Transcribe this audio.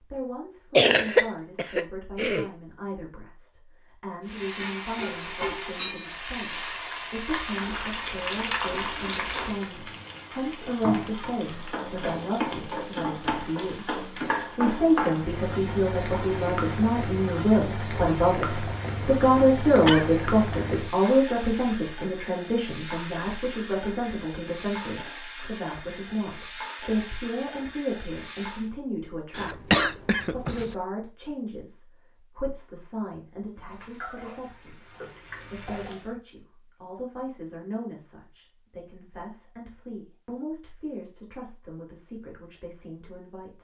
Their once fluttering heart is sobered by time in either breast, and weakening violence sustained in space, it becomes a tale of base understanding. Hence arose the saying, if I love you, what is that to you? We say so because we feel that what we love is not in your will, but above it. The god or hero of the sculptor is always represented in the transition from that which is representable to the senses to that which is not. They appear and reappear and continue to attract. But the regard changes, quits the sign and attaches to the substance. If there be virtue, all the vices are known as such, they confess and flee. Almost fears to trust them with the secret which they seem to invite.